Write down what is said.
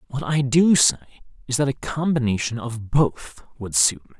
What I do say is that a combination of both would suit me.